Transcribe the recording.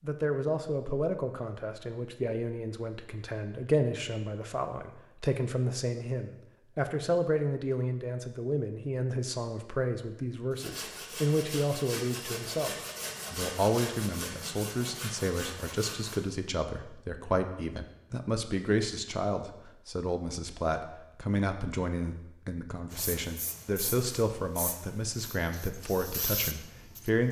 That there was also a poetical contest in which the Ionians went to contend, again is shown by the following, taken from the same hymn. After celebrating the Delian dance of the women, he ends his song of praise with these verses, in which he also alludes to himself. We'll always remember that soldiers and sailors are just as good as each other. They're quite even. That must be Grace's child, said old Mrs. Platt, coming up and joining in the conversation. They're so still for a moment that Mrs. Graham bent forward to touch him, fearing